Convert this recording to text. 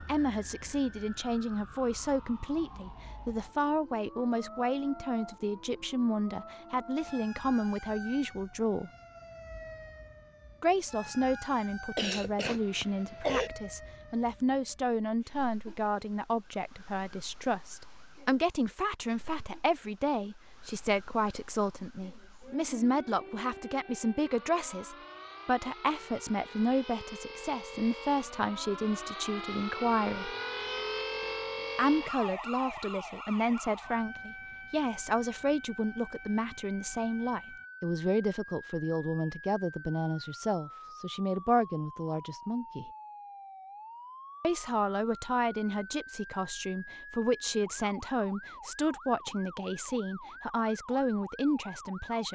Emma had succeeded in changing her voice so completely that the faraway, almost wailing tones of the Egyptian wonder had little in common with her usual drawl. Grace lost no time in putting her resolution into practice and left no stone unturned regarding the object of her distrust. "I'm getting fatter and fatter every day," she said quite exultantly. "Mrs. Medlock will have to get me some bigger dresses." But her efforts met with no better success than the first time she had instituted inquiry. Anne coloured, laughed a little, and then said frankly, "Yes, I was afraid you wouldn't look at the matter in the same light." It was very difficult for the old woman to gather the bananas herself, so she made a bargain with the largest monkey. Grace Harlow, attired in her gypsy costume, for which she had sent home, stood watching the gay scene, her eyes glowing with interest and pleasure.